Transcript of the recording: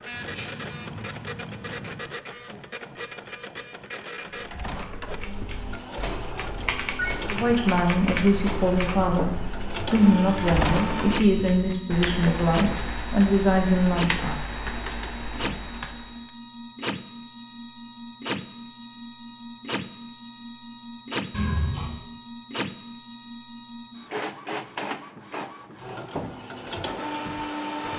White man, as Lucy called her father, whom he not younger, if he is in this position of life and resides in London.